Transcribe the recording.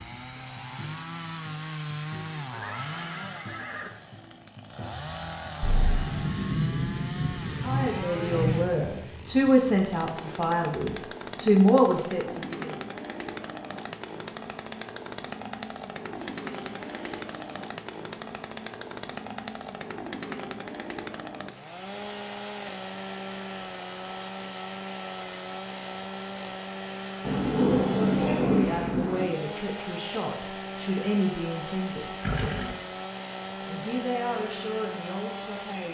Tired nearly all were. 2 were sent out for firewood. 2 more were set to digging. Philip saw carefully out of the way a treacherous shot, should any be intended. And here they are ashore in the old stockade.